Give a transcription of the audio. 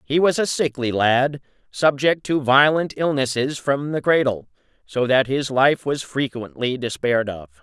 He was a sickly lad, subject to violent illnesses from the cradle, so that his life was frequently despaired of.